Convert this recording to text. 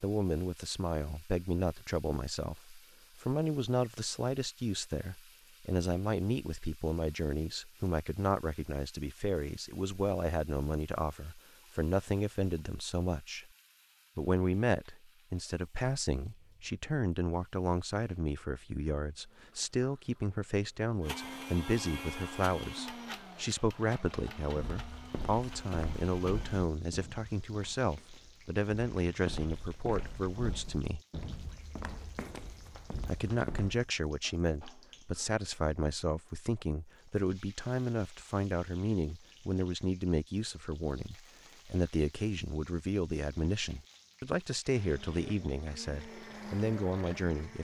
The woman, with a smile, begged me not to trouble myself, for money was not of the slightest use there, and as I might meet with people in my journeys whom I could not recognize to be fairies, it was well I had no money to offer, for nothing offended them so much. But when we met, instead of passing, she turned and walked alongside of me for a few yards, still keeping her face downwards and busied with her flowers. She spoke rapidly, however, all the time in a low tone as if talking to herself, but evidently addressing the purport of her words to me. I could not conjecture what she meant, but satisfied myself with thinking that it would be time enough to find out her meaning when there was need to make use of her warning, and that the occasion would reveal the admonition. "I'd like to stay here till the evening," I said, "and then go on my journey,